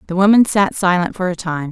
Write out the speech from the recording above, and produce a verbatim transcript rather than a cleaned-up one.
The woman sat silent for a time.